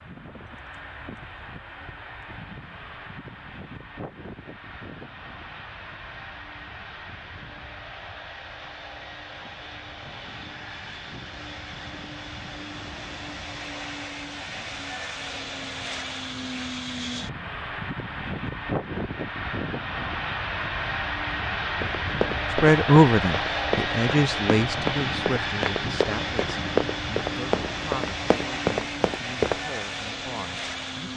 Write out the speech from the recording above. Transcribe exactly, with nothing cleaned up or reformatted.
Spread over them, the edges laced to the swifter with the stout lacing.